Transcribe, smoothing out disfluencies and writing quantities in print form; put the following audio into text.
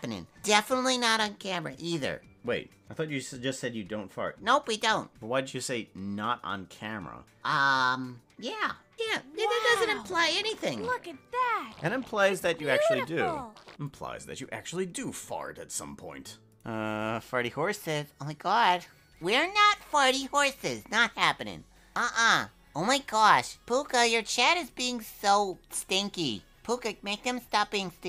happening. Definitely not on camera either. Wait, I thought you just said you don't fart. Nope, we don't. But why'd you say not on camera? Yeah. That doesn't imply anything. Look at that. It implies that you actually do. Implies that you actually do fart at some point. Farty horse says, oh my god. We're not farty horses. Not happening. Oh my gosh. Puka, your chat is being so stinky. Puka, make them stop being stinky.